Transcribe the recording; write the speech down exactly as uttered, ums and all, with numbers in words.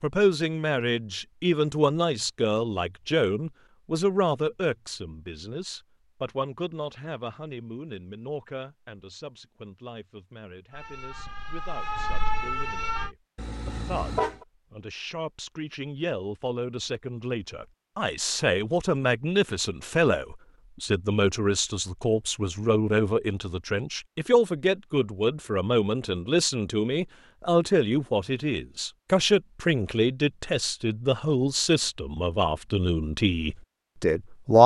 Proposing marriage, even to a nice girl like Joan, was a rather irksome business, but one could not have a honeymoon in Minorca and a subsequent life of married happiness without such preliminary. A thud and a sharp screeching yell followed a second later. "I say, what a magnificent fellow," said the motorist as the corpse was rolled over into the trench. "If you'll forget Goodwood for a moment and listen to me, I'll tell you what it is." Cushat Prinkly detested the whole system of afternoon tea. Did